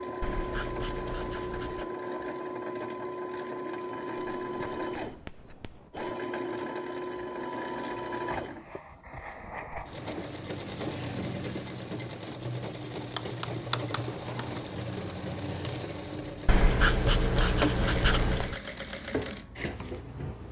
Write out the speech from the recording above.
(no speech)